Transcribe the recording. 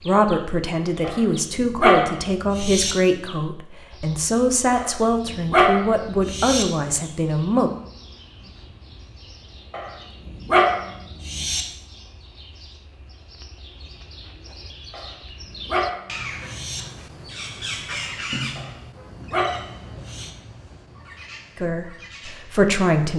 Robert pretended that he was too cold to take off his greatcoat, and so sat sweltering through what would otherwise have been a month. For trying to